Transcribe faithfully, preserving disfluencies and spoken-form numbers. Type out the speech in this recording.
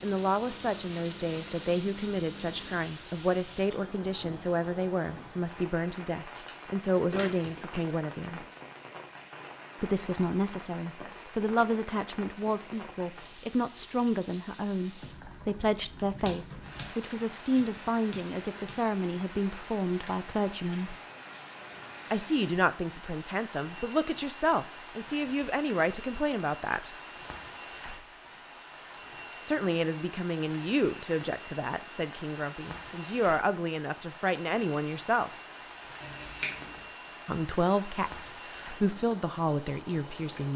And the law was such in those days that they who committed such crimes, of what estate or condition soever they were, must be burned to death. And so it was ordained for Queen Guinevere. But this was not necessary, for the lovers' attachment was equal, if not stronger than her own. They pledged their faith, which was esteemed as binding as if the ceremony had been performed by a clergyman. "I see you do not think the prince handsome, but look at yourself, and see if you have any right to complain about that." "Certainly it is becoming in you to object to that," said King Grumpy, "since you are ugly enough to frighten anyone yourself." Hung twelve cats, who filled the hall with their ear-piercing